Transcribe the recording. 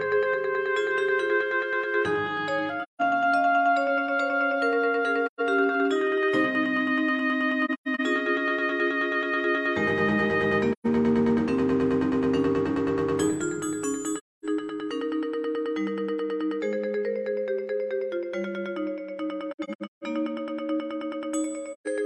(no speech)